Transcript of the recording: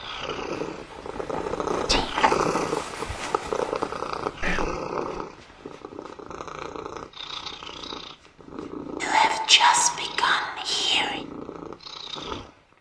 You have just begun hearing